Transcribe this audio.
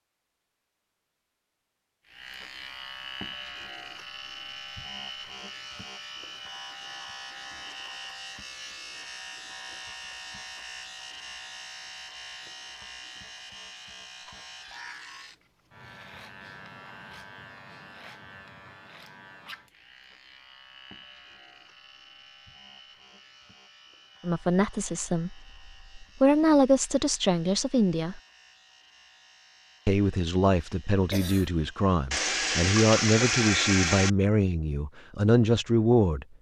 From a fanaticism, were analogous to the stranglers of India. Pay with his life the penalty due to his crime, and he ought never to receive by marrying you an unjust reward